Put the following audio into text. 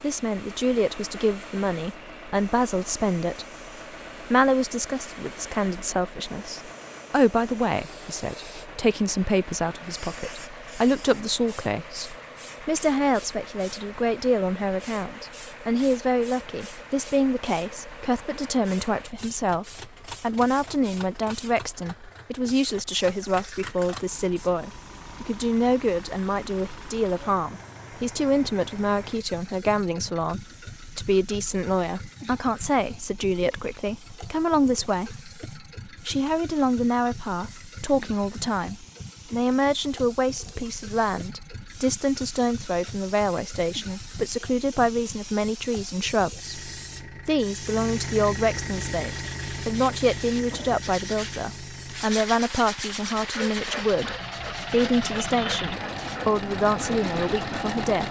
This meant that Juliet was to give the money, and Basil to spend it. Mallow was disgusted with this candid selfishness. "Oh, by the way," he said, taking some papers out of his pocket, "I looked up the Saul case." Mr. Hale speculated a great deal on her account, and he is very lucky. This being the case, Cuthbert determined to act for himself, and one afternoon went down to Rexton. It was useless to show his wrath before this silly boy. He could do no good, and might do a deal of harm. He's too intimate with Maraquito and her gambling salon to be a decent lawyer. "I can't say," said Juliet quickly. "Come along this way." She hurried along the narrow path, talking all the time. They emerged into a waste piece of land, distant a stone's throw from the railway station, but secluded by reason of many trees and shrubs. These, belonging to the old Rexton estate, had not yet been rooted up by the builder, and there ran a path through the heart of the miniature wood, leading to the station, ordered with Aunt Selina a week before her death.